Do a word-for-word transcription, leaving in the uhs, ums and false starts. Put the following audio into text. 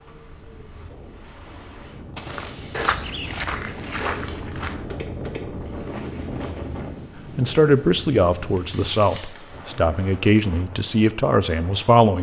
and started briskly off towards the south, stopping occasionally to see if Tarzan was following.